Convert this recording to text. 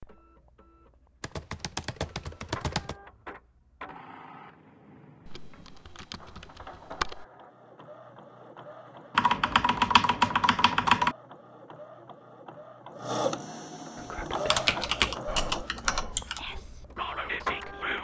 (no speech)